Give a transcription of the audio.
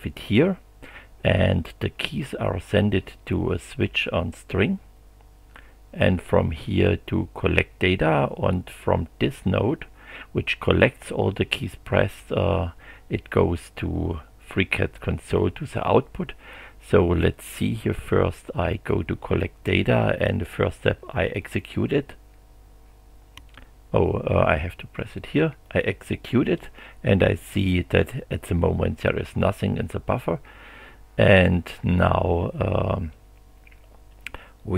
it here, and the keys are sent to a switch on string, and from here to collect data, and from this node, which collects all the keys pressed, it goes to FreeCAD console to the output. So let's see here. First I go to collect data, and the first step I execute it. I have to press it here. I execute it, and I see that at the moment there is nothing in the buffer. And now